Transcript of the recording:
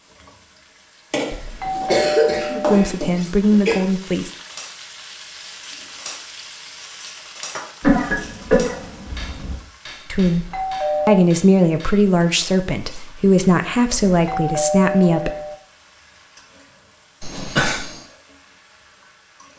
glimpse of him bringing the golden fleece. Twin. Dragon is merely a pretty large serpent, who is not half so likely to snap me up.